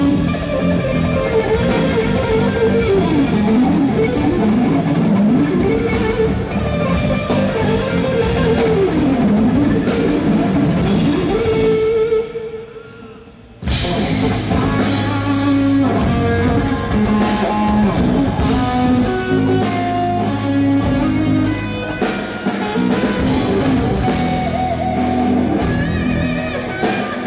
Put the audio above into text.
(no speech)